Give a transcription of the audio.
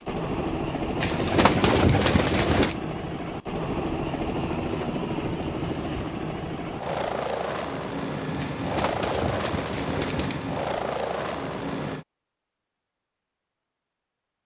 (no speech)